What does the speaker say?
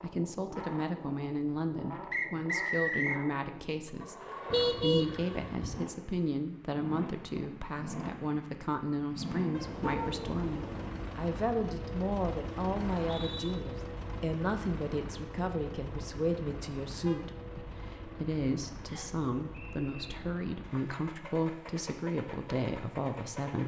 I consulted a medical man in London, one skilled in rheumatic cases, and he gave as his opinion that a month or two passed at one of the continental springs might restore me. I valued it more than all my other jewels, and nothing but its recovery can persuade me to your suit. It is, to some, the most hurried, uncomfortable, disagreeable day of all the 7.